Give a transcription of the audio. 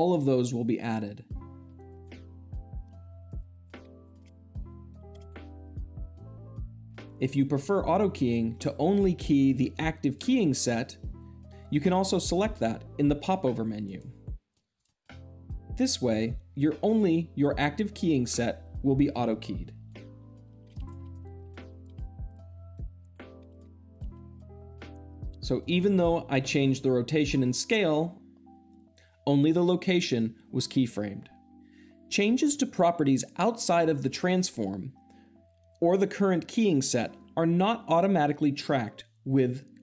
all of those will be added. If you prefer auto keying to only key the active keying set, you can also select that in the popover menu. This way, only your active keying set will be auto keyed. So even though I changed the rotation and scale, only the location was keyframed. Changes to properties outside of the transform or the current keying set are not automatically tracked with